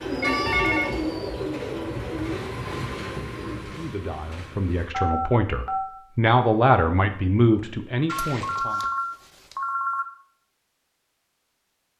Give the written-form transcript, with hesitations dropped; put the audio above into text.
The dial from the external pointer. Now the ladder might be moved to any point upon